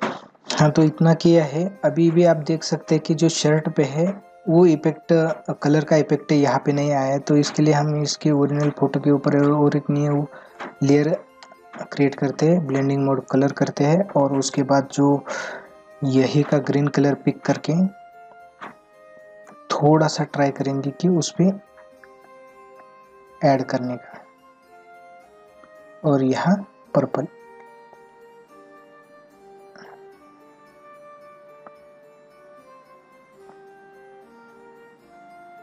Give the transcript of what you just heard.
हाँ, तो इतना किया है। अभी भी आप देख सकते हैं कि जो शर्ट पे है वो इफेक्ट, कलर का इफेक्ट यहाँ पे नहीं आया है। तो इसके लिए हम इसके ओरिजिनल फ़ोटो के ऊपर और एक न्यू लेयर क्रिएट करते हैं, ब्लेंडिंग मोड कलर करते हैं, और उसके बाद जो यही का ग्रीन कलर पिक करके थोड़ा सा ट्राई करेंगे कि उस पर ऐड करने का, और यहाँ पर्पल।